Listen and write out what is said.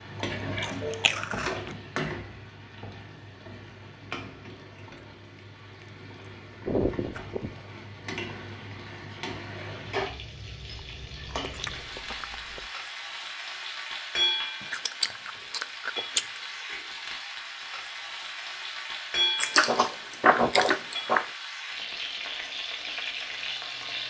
(no speech)